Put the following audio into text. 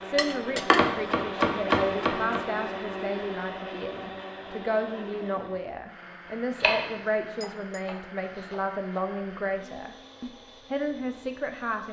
Soon the rich preacher should get ready to cast out of his daily life again, to go he knew not where. In this act of Rachel's remained to make his love and longing greater. Hid in her secret heart